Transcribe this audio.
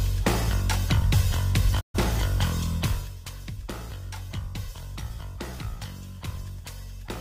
(no speech)